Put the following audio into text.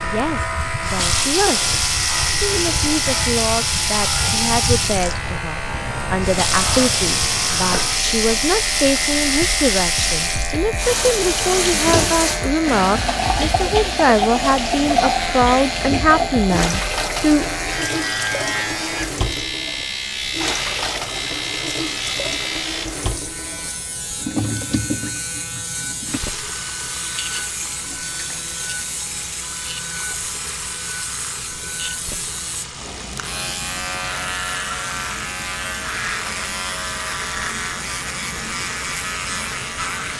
Yes, that's yours. Even a piece of log that he had prepared for her under the apple tree. But she was not facing in his direction. In a second before he heard that remark, Mr. Hoopdriver had been a proud and happy man who